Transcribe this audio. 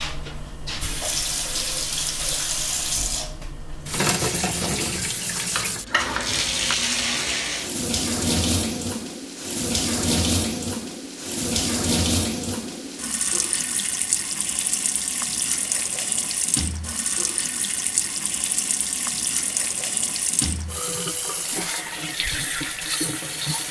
(no speech)